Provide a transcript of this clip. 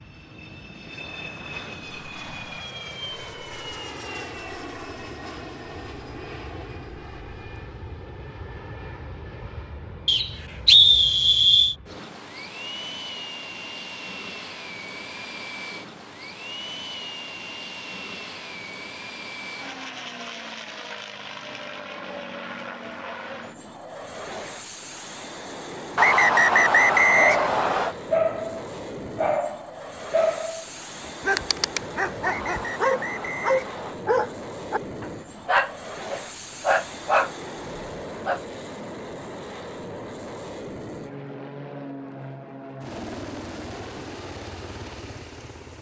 (no speech)